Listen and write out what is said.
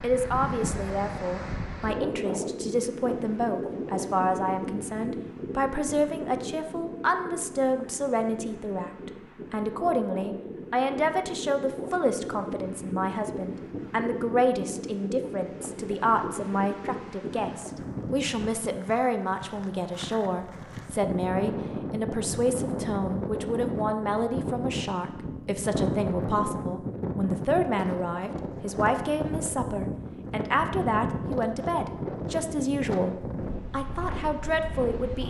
It is obviously, therefore, my interest to disappoint them both, as far as I am concerned, by preserving a cheerful, undisturbed serenity throughout, and accordingly, I endeavor to show the fullest confidence in my husband, and the greatest indifference to the arts of my attractive guest. "We shall miss it very much when we get ashore," said Mary, in a persuasive tone which would have won Melody from a shark, if such a thing were possible. When the third man arrived, his wife gave him his supper, and after that he went to bed, just as usual. "I thought how dreadful it would be